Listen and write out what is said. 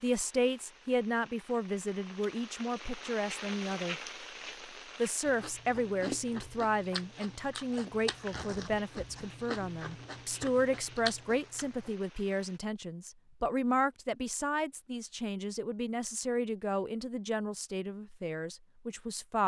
The estates he had not before visited were each more picturesque than the other. The serfs everywhere seemed thriving and touchingly grateful for the benefits conferred on them. Stuart expressed great sympathy with Pierre's intentions, but remarked that besides these changes it would be necessary to go into the general state of affairs, which was far